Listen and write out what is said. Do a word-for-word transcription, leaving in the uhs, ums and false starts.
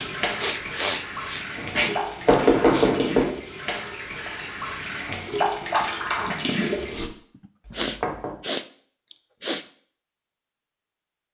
(no speech)